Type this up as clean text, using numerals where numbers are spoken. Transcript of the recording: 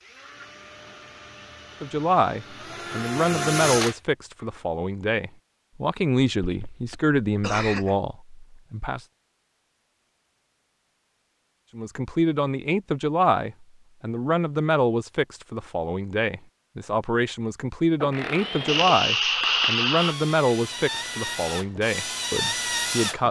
of July, and the run of the medal was fixed for the following day. Walking leisurely, he skirted the embattled wall, and passed. Was completed on the 8th of July, and the run of the medal was fixed for the following day. This operation was completed on the 8th of July, and the run of the medal was fixed for the following day. He had cut